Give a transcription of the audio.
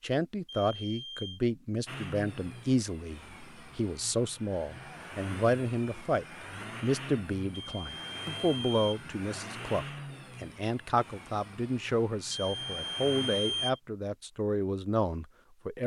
Champy thought he could beat Mr. Bantam easily. He was so small, and invited him to fight. Mr. B declined. A full blow to Mrs. Cluck, and Aunt Cockletop didn't show herself for a whole day after that story was known, for